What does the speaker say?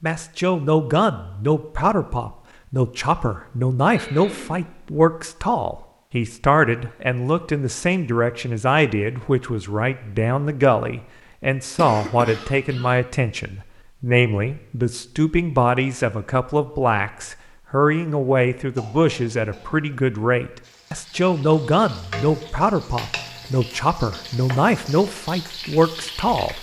Masked Joe, no gun, no powder pop, no chopper, no knife, no fight works tall. He started and looked in the same direction as I did, which was right down the gully, and saw what had taken my attention, namely, the stooping bodies of a couple of blacks hurrying away through the bushes at a pretty good rate. Masked Joe, no gun, no powder pop, no chopper, no knife, no fight works tall.